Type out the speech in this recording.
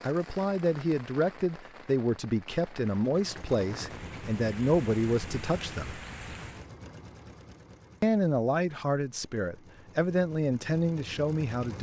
I replied that he had directed they were to be kept in a moist place and that nobody was to touch them. And in a light-hearted spirit, evidently intending to show me how to do